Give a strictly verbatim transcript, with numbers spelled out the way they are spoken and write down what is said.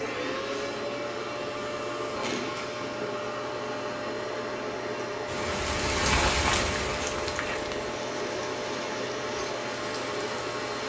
(no speech)